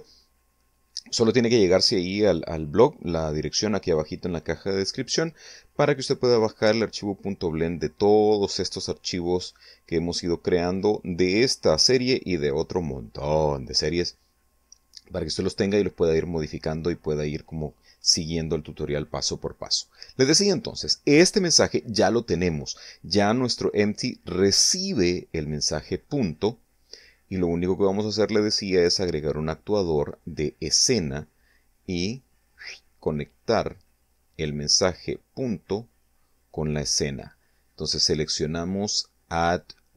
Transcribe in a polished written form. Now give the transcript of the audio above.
Solo tiene que llegarse ahí al blog, la dirección aquí abajito en la caja de descripción, para que usted pueda bajar el archivo .blend de todos estos archivos que hemos ido creando de esta serie y de otro montón de series, para que usted los tenga y los pueda ir modificando y pueda ir como siguiendo el tutorial paso por paso. Les decía entonces, este mensaje ya lo tenemos, ya nuestro empty recibe el mensaje punto, y lo único que vamos a hacer, le decía, es agregar un actuador de escena y conectar el mensaje punto con la escena. Entonces seleccionamos Add